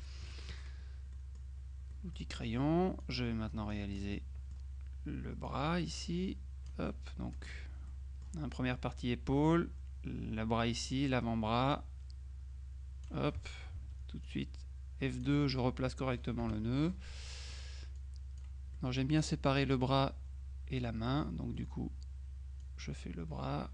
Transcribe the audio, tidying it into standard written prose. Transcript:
Outil crayon, je vais maintenant réaliser le bras ici. Hop, donc la première partie épaule, le bras ici, l'avant-bras. Hop, tout de suite F2, je replace correctement le nœud. J'aime bien séparer le bras et la main, donc du coup je fais le bras.